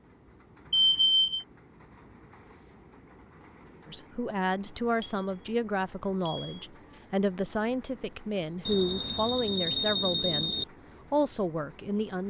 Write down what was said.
who add to our sum of geographical knowledge, and of the scientific men who, following their several bents, also work in the